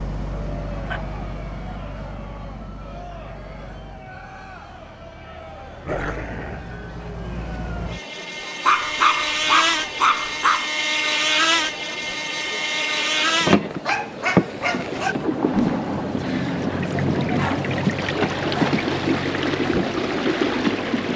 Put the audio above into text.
(no speech)